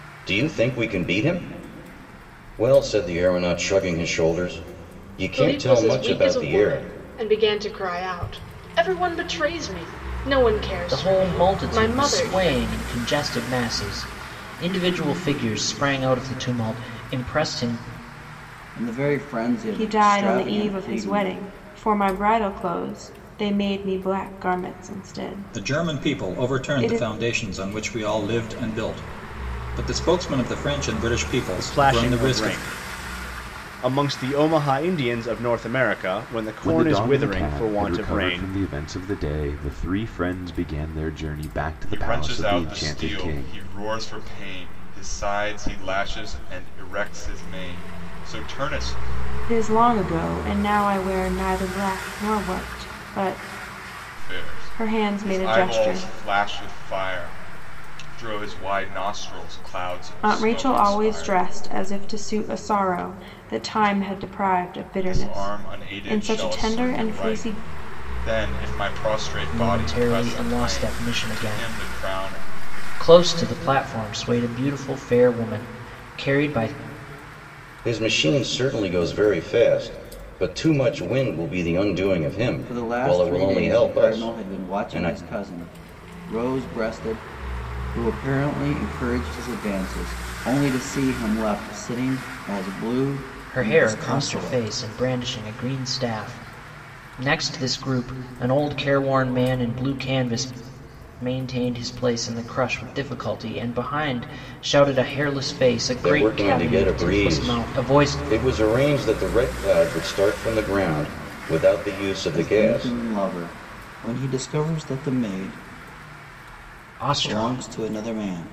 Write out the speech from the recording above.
Do you think we can beat him? Well, said the aeronaut, shrugging his shoulders, you can't tell much about the air. And began to cry out. Everyone betrays me. No one cares. The whole multitude was swaying in congested masses. Individual figures sprang out of the tumult, impressed him. In the very frenzy of he died on the eve of his wedding. For my bridal clothes, they made me black garments instead. The German people overturned the foundations on which we all lived and built. But the spokesmen of the French and British peoples run the risk of... Amongst the Omaha Indians of North America, when the corn is withering for want of rain. From the events of the day, the three friends began their journey back to the palace of the enchanted king. He roars for pain. His sides he lashes and erects his mane. So Turnus. It is long ago, and now I wear neither black nor white, but... Her hands made a gesture. His eyeballs flash with fire. Through his wide nostrils, clouds of Aunt Rachel always dressed as if to suit a sorrow that time had deprived of bitterness, in such a tender and fleecy... Then, if my prostrate body momentarily and lost definition again. Close to the platform swayed a beautiful, fair woman, carried by... His machine certainly goes very fast, but too much wind will be the undoing of him, while it will only help us. The Cardinal had been watching his cousin, rose-breasted, who apparently encouraged his advances, only to see him left sitting as blue. Her hair across her face and brandishing a green staff. Next to this group, an old careworn man in blue canvas maintained his place in the crush with difficulty, and behind shouted a hairless face, a great cabinet, a toothless mouth, a voice. It was arranged that the red cloud would start from the ground without the use of the gas. Lover, when he discovers that the maid belongs to another man.